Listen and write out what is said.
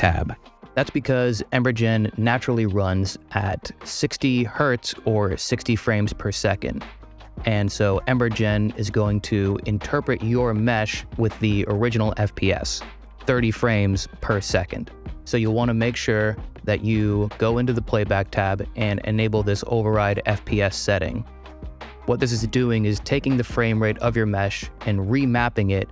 tab. That's because EmberGen naturally runs at 60 Hertz or 60 frames per second. And so EmberGen is going to interpret your mesh with the original FPS, 30 frames per second. So you'll want to make sure that you go into the playback tab and enable this override FPS setting. What this is doing is taking the frame rate of your mesh and remapping it